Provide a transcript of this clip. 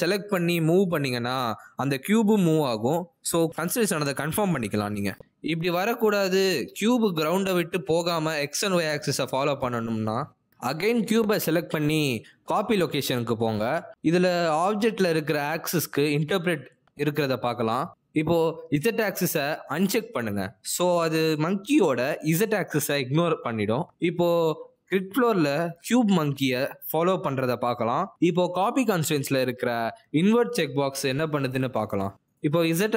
Select பண்ணி move பண்ணிங்கன்னா அந்த கியூபும் மூவ் ஆகும். ஸோ கன்சிடரேஷன் ஆனதை கன்ஃபார்ம் பண்ணிக்கலாம். நீங்கள் இப்படி வரக்கூடாது, கியூபு கிரவுண்டை விட்டு போகாமல் எக்ஸ் அண்ட் ஒய் ஆக்சிஸை ஃபாலோ பண்ணணும்னா அகைன் கியூபை செலக்ட் பண்ணி காப்பி லொக்கேஷனுக்கு போங்க. இதில் ஆப்ஜெக்டில் இருக்கிற ஆக்சிஸ்க்கு இன்டர்பிரேட் இருக்கிறத பார்க்கலாம். இப்போது இசட் ஆக்சிஸை அன்செக் பண்ணுங்கள். ஸோ அது மங்கியோட இசட் ஆக்சிஸை இக்னோர் பண்ணிடும். இப்போது கிரிட் ஃப்ளோரில் கியூப் மங்கியை ஃபாலோ பண்ணுறதை பார்க்கலாம். இப்போ காப்பி கான்ஸ்டன்ட்ஸில் இருக்கிற இன்வெர்ட் செக் பாக்ஸ் என்ன பண்ணுதுன்னு பார்க்கலாம். இப்போ இசட்